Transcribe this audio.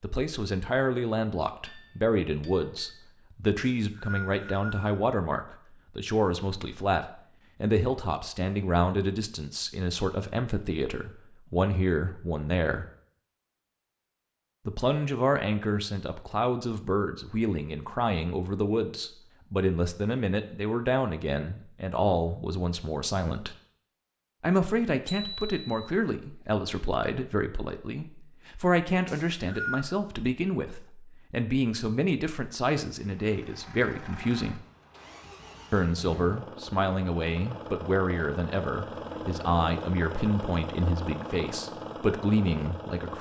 The place was entirely landlocked, buried in woods, the trees coming right down to high water mark, the shores mostly flat, and the hill tops standing round at a distance in a sort of amphitheatre, one here, one there. The plunge of our anchor sent up clouds of birds wheeling and crying over the woods, but in less than a minute they were down again, and all was once more silent. "I'm afraid I can't put it more clearly," Alice replied, very politely, "for I can't understand it myself to begin with, and being so many different sizes in a day is very confusing," returned Silver, smiling away, but warier than ever, his eye a mere pin-point in his big face, but gleaming like a